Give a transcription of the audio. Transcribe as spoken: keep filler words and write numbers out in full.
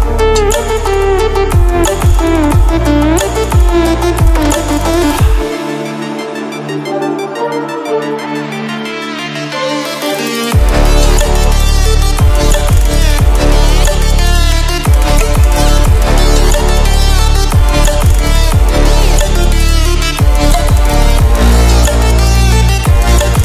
(no speech)